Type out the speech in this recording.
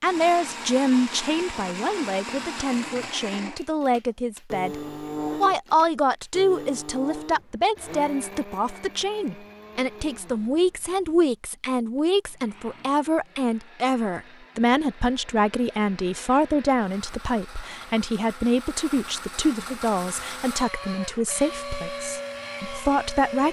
And there's Jim, chained by one leg with a 10-foot chain to the leg of his bed. Why, all you got to do is to lift up the bedstead and slip off the chain. And it takes them weeks and weeks and weeks and forever and ever. The man had punched Raggedy Andy farther down into the pipe, and he had been able to reach the two little dolls and tuck them into a safe place. He thought that